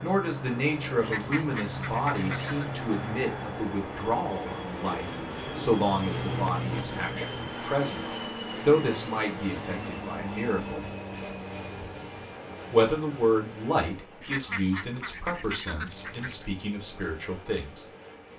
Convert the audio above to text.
Nor does the nature of a luminous body seem to admit of the withdrawal of light, so long as the body is actually present, though this might be effected by a miracle. Whether the word light is used in its proper sense in speaking of spiritual things.